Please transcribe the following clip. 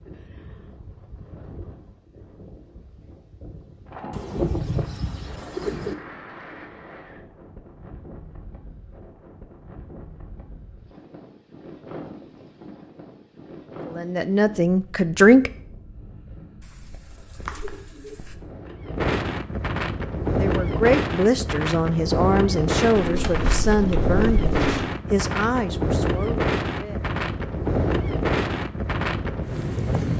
And that nothing could drink. There were great blisters on his arms and shoulders where the sun had burned him. His eyes were swollen and red.